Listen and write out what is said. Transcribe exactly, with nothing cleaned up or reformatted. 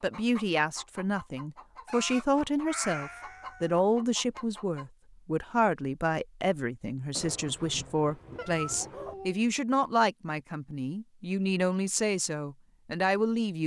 But Beauty asked for nothing, for she thought in herself that all the ship was worth would hardly buy everything her sisters wished for. Place, if you should not like my company, you need only say so, and I will leave you